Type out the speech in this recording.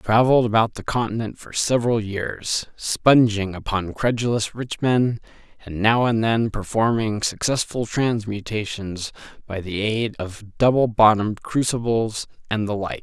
traveled about the continent for several years, sponging upon credulous rich men, and now and then performing successful transmutations by the aid of double-bottomed crucibles and the like.